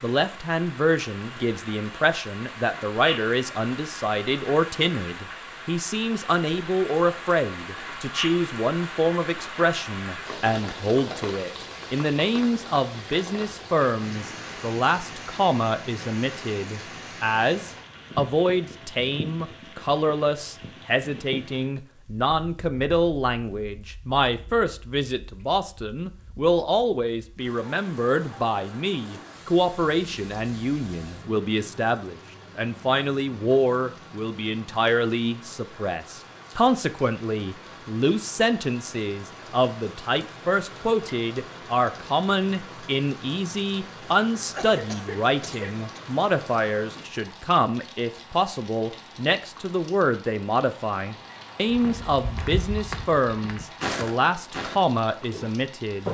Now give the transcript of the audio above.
The left-hand version gives the impression that the writer is undecided or timid. He seems unable or afraid to choose one form of expression and hold to it. In the names of business firms, the last comma is omitted, as avoid tame, colorless, hesitating, non-committal language. My first visit to Boston will always be remembered by me. Cooperation and union will be established, and finally war will be entirely suppressed. Consequently, loose sentences of the type first quoted are common in easy, unstudied writing. Modifiers should come, if possible, next to the word they modify. Names of business firms, the last comma is omitted.